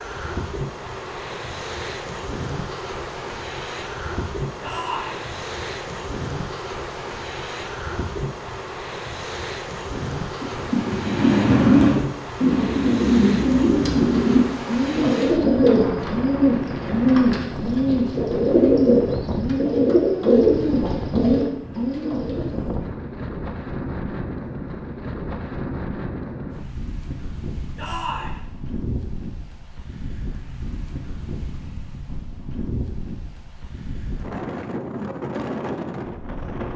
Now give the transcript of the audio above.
(no speech)